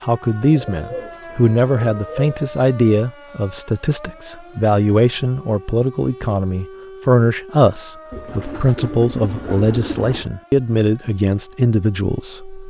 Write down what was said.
How could these men, who never had the faintest idea of statistics, valuation, or political economy, furnish us with principles of legislation admitted against individuals?